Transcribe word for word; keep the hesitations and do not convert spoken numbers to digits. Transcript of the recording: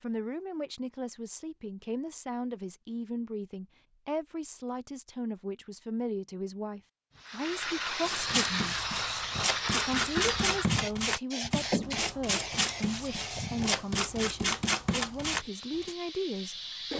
From the room in which Nicholas was sleeping came the sound of his even breathing, every slightest tone of which was familiar to his wife. Why is he cross with me? She concluded from his tone that he was vexed with her, and wished to end the conversation. Was one of his leading ideas.